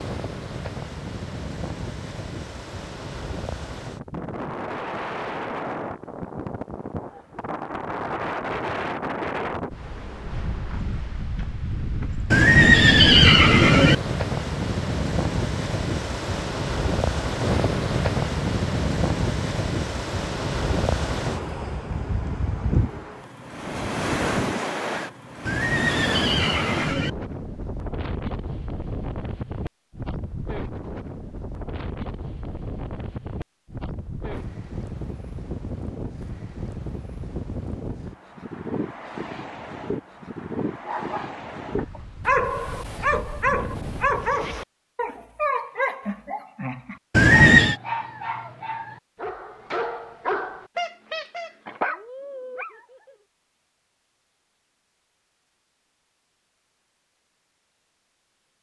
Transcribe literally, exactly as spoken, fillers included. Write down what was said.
(no speech)